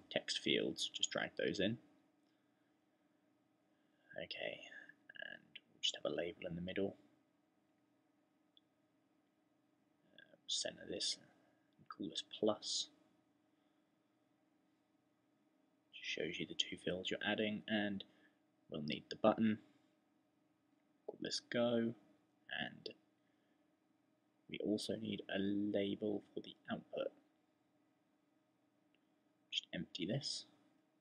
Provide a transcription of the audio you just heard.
text fields, just drag those in. Okay, and we'll just have a label in the middle. Center this and call this plus. Shows you the two fields you're adding, and we'll need the button. Call this go, and we also need a label for the output. Just empty this.